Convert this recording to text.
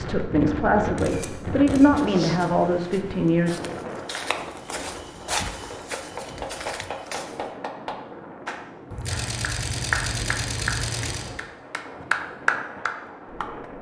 took things placidly, but he did not mean to have all those 15 years.